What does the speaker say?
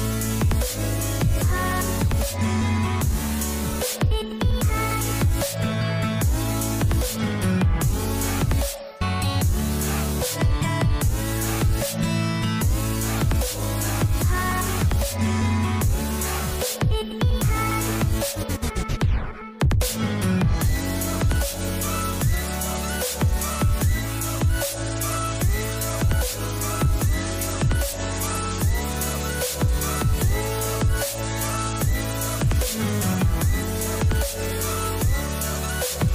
(no speech)